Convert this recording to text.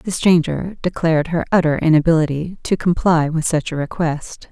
The stranger declared her utter inability to comply with such a request.